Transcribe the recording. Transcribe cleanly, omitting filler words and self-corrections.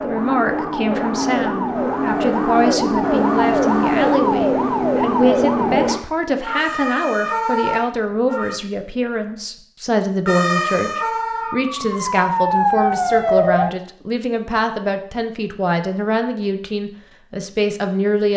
The remark came from Sam, after the boys who had been left in the alleyway had waited the best part of half an hour for the elder Rover's reappearance. Sighted the door of the church, reached to the scaffold and formed a circle around it, leaving a path about 10 feet wide, and around the guillotine a space of nearly